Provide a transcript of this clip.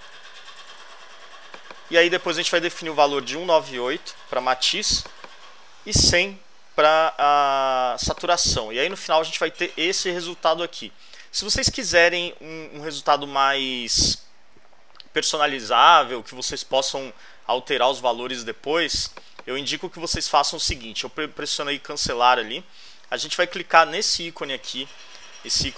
E aí depois a gente vai definir o valor de 198 para matiz e 100 para a saturação. E aí no final a gente vai ter esse resultado aqui. Se vocês quiserem um resultado mais personalizável, que vocês possam alterar os valores depois, eu indico que vocês façam o seguinte: eu pressiono aí cancelar ali, a gente vai clicar nesse ícone aqui, esse